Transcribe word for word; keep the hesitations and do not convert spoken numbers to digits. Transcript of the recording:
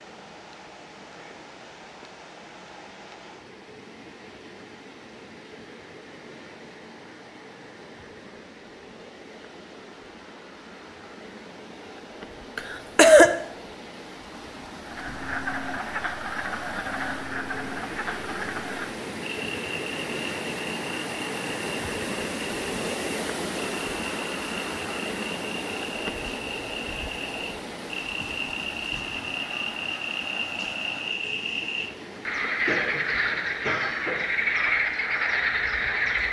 (no speech)